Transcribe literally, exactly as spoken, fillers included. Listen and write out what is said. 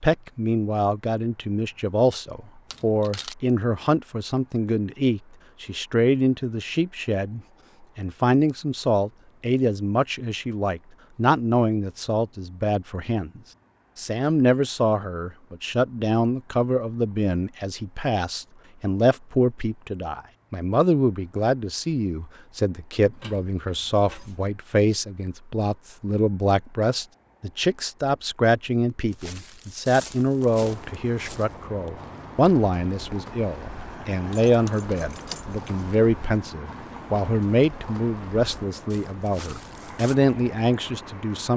Peck, meanwhile, got into mischief also, for, in her hunt for something good to eat, she strayed into the sheep shed, and, finding some salt, ate as much as she liked, not knowing that salt is bad for hens. Sam never saw her, but shut down the cover of the bin as he passed, and left poor Peep to die. "My mother will be glad to see you," said the kit, rubbing her soft white face against Blot's little black breast. The chicks stopped scratching and peeping, and sat in a row to hear Strut crow. One lioness was ill, and lay on her bed, looking very pensive, while her mate moved restlessly about her, evidently anxious to do something